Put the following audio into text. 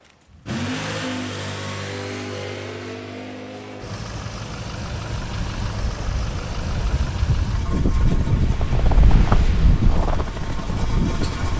(no speech)